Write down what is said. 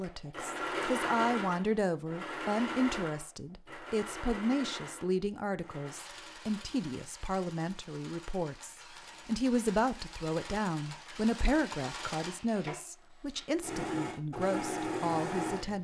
politics. His eye wandered over, uninterested, its pugnacious leading articles and tedious parliamentary reports, and he was about to throw it down when a paragraph caught his notice, which instantly engrossed all his attention.